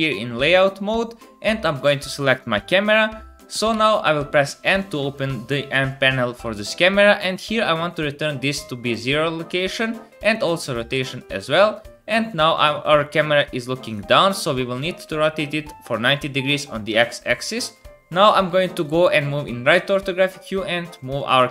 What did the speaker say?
here in layout mode, and I'm going to select my camera. So now I will press N to open the M panel for this camera, and here I want to return this to be 0 location and also rotation as well. And now our camera is looking down, so we will need to rotate it for 90 degrees on the X-axis. Now I'm going to go and move in right orthographic view and move our